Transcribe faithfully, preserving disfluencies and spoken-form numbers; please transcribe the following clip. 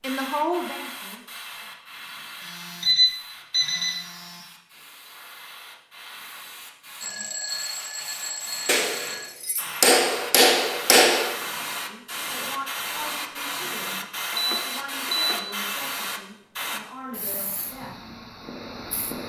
in the whole banquet.